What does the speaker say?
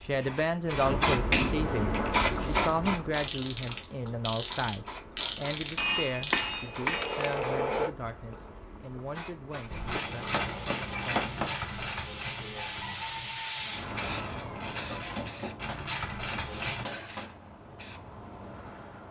She had abandoned all hope of saving him. She saw him gradually hemmed in on all sides, and with despair, she gazed around her into the darkness and wondered whence he was coming.